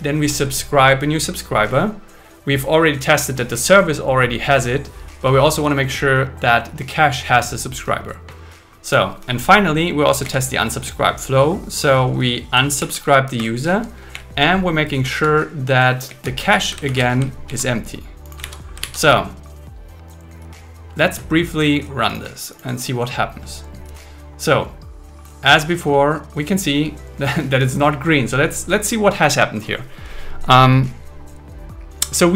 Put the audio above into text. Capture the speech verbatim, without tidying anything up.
Then we subscribe a new subscriber. We've already tested that the service already has it, but we also want to make sure that the cache has the subscriber. So, and finally, we also test the unsubscribe flow. So we unsubscribe the user and we're making sure that the cache again is empty. So let's briefly run this and see what happens. So as before, we can see that, that it's not green. So let's let's see what has happened here. Um,